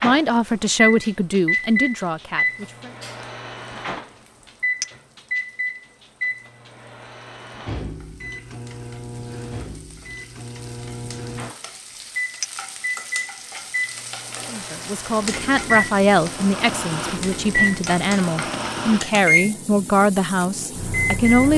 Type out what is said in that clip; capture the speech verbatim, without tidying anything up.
Mind offered to show what he could do, and did draw a cat, which... was called the Cat Raphael from the excellence with which he painted that animal. And carry, nor guard the house, I can only